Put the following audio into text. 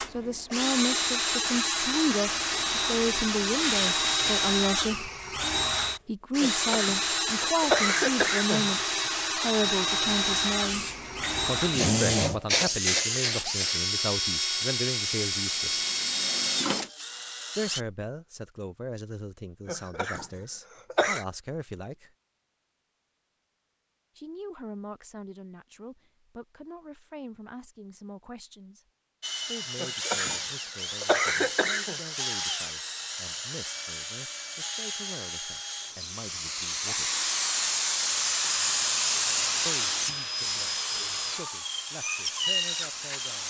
So the smell must have become stronger as they opened the window, thought Alyosha. He grew silent and quietly chewed for a moment, terrible to count his name. Continued fresh, but unhappily it remained obstinately in the southeast, rendering the sails useless. "There's Arabelle," said Clover as a little tinkle sounded upstairs. "I'll ask her if you like." She knew her remark sounded unnatural, but could not refrain from asking some more questions. Old Mary declared that Miss Clover was quite young below the size, and Miss Clover was quite aware of the fact, and mightily pleased with it. So seized the flesh, chuckles, laughter, turned it upside down,